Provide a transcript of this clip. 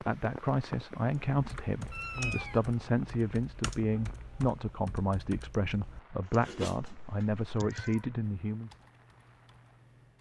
At that crisis, I encountered him, the stubborn sense he evinced of being, not to compromise the expression, a blackguard I never saw exceeded in the human.